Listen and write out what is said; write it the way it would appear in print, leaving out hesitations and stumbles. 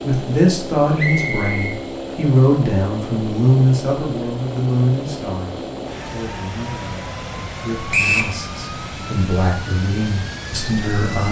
With this thought in his brain, he rode down from the luminous upper world of the moon and stars toward the new world of drifting mists and black ravines.